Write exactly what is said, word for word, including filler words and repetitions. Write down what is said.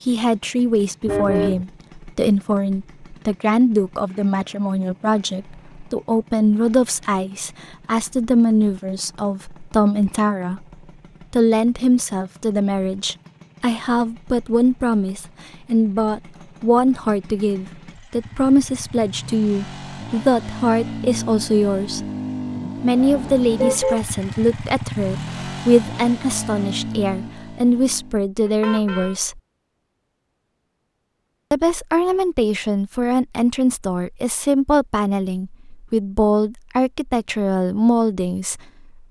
He had three ways before him to inform the Grand Duke of the matrimonial project, to open Rodolph's eyes as to the maneuvers of Tom and Tara, to lend himself to the marriage. I have but one promise and but one heart to give. That promise is pledged to you. That heart is also yours. Many of the ladies present looked at her with an astonished air and whispered to their neighbors, "The best ornamentation for an entrance door is simple paneling with bold architectural moldings